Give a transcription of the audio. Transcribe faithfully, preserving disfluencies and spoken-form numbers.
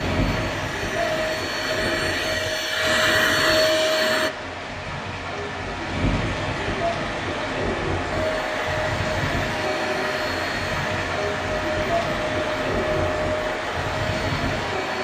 (no speech)